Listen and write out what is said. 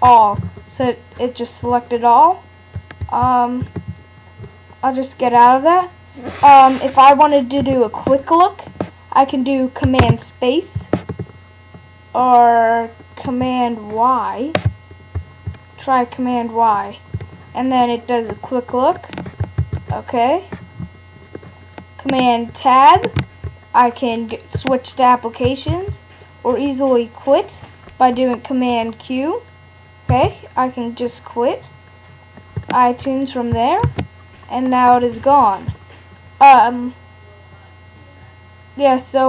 all. So it just selected all. I'll just get out of that. If I wanted to do a quick look, I can do Command Space or Command Y. Try Command Y. And then it does a quick look. Okay. Command Tab. I can switch to applications or easily quit by doing Command Q. Okay, I can just quit iTunes from there, and now it is gone. Yeah, so